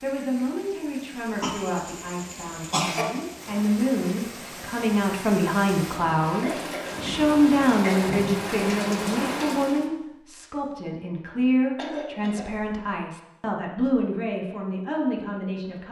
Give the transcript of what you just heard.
There was a momentary tremor throughout the icebound town, and the moon, coming out from behind the cloud, shone down on the rigid figure of a beautiful woman, sculpted in clear, transparent ice. That blue and gray form the only combination of colors